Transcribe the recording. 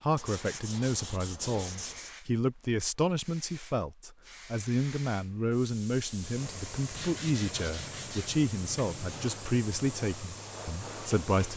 Harker affected no surprise at all. He looked the astonishment he felt as the younger man rose and motioned him to the comfortable easy chair which he himself had just previously taken. "Come," said Bryce